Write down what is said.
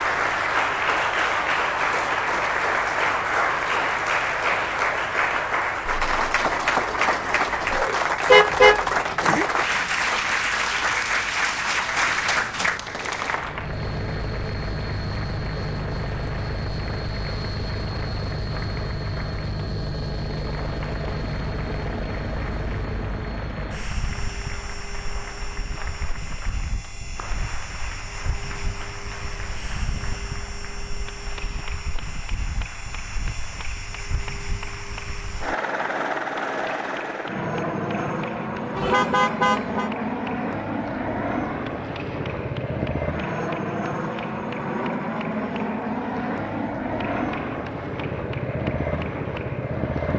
(no speech)